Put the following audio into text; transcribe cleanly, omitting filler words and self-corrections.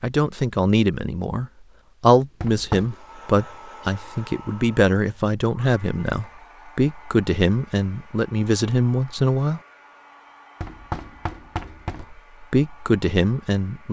I don't think I'll need him anymore. I'll miss him, but I think it would be better if I don't have him now. Be good to him and let me visit him once in a while. Be good to him and